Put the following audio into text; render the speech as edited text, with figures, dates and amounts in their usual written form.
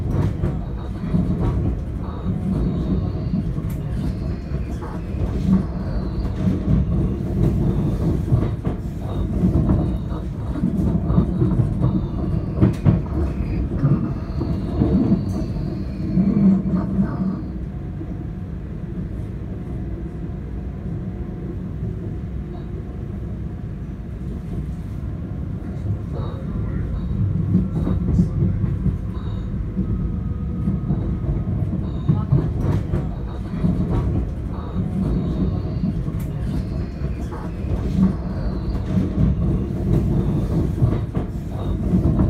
(no speech)